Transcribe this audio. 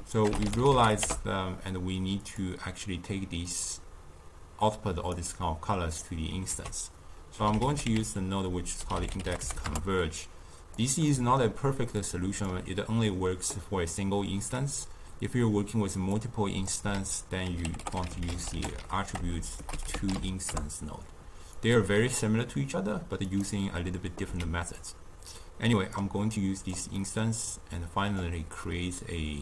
So we realized and we need to actually take these output all these kind of colors to the instance. So I'm going to use the node which is called index converge. This is not a perfect solution. It only works for a single instance. If you're working with multiple instances, then you want to use the attributes to instance node. They are very similar to each other, but using a little bit different methods. Anyway, I'm going to use this instance and finally create a